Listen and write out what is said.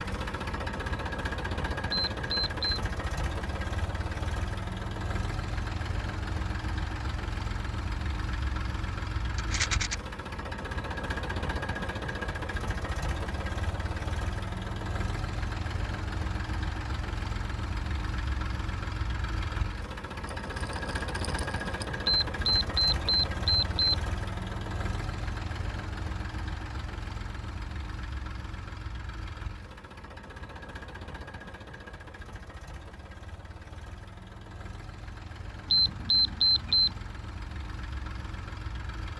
(no speech)